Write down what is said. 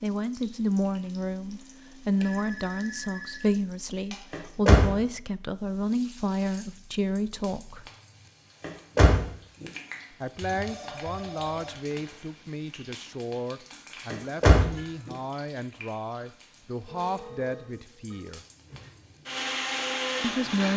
They went into the morning room, and Nora darned socks vigorously, while the boys kept up a running fire of cheery talk. At length, one large wave took me to the shore and left me high and dry, though half dead with fear. It was